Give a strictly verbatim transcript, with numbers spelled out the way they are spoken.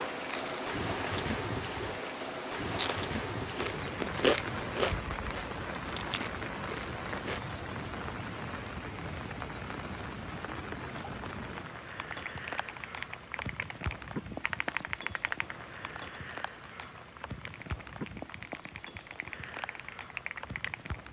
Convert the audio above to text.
(no speech)